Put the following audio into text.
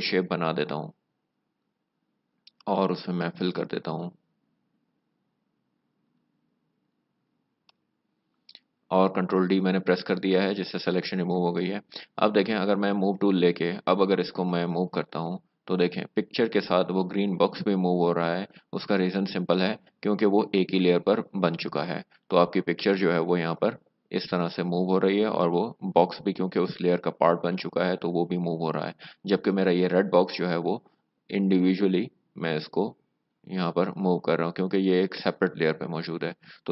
Shape बना देता हूँ और उसमें मैं फिल कर देता हूँ और कंट्रोल डी मैंने प्रेस कर दिया है जिससे सिलेक्शन रिमूव हो गई है। अब देखें अगर मैं मूव टूल लेके अब अगर इसको मैं मूव करता हूँ तो देखें पिक्चर के साथ वो ग्रीन बॉक्स भी मूव हो रहा है। उसका रीज़न सिंपल है क्योंकि वो एक ही लेयर पर बन चुका है। तो आपकी पिक्चर जो है वो यहाँ पर इस तरह से मूव हो रही है और वो बॉक्स भी क्योंकि उस लेयर का पार्ट बन चुका है तो वो भी मूव हो रहा है। जबकि मेरा ये रेड बॉक्स जो है वो इंडिविजुअली मैं इसको यहाँ पर मूव कर रहा हूँ क्योंकि ये एक सेपरेट लेयर पे मौजूद है। तो